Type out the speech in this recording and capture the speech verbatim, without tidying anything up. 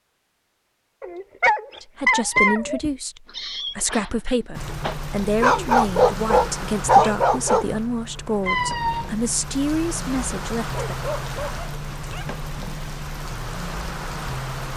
had just been introduced, a scrap of paper, and there it remained white against the darkness of the unwashed boards, a mysterious message left there.